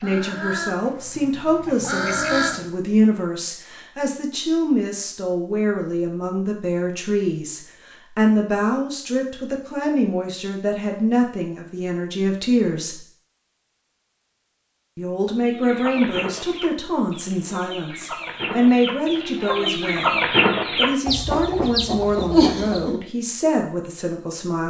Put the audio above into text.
Nature herself seemed hopelessly disgusted with the universe, as the chill mist stole warily among the bare trees, and the boughs dripped with a clammy moisture that had nothing of the energy of tears. The old maker of rainbows took their taunts in silence, and made ready to go his way. But as he started once more along the road, he said with a cynical smile,